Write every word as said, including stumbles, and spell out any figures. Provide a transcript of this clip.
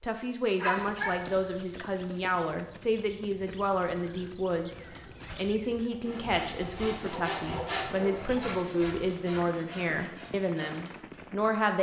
Tuffy's ways are much like those of his cousin Yowler, save that he is a dweller in the deep woods. Anything he can catch is food for Tuffy, but his principal food is the northern hare given them. Nor had they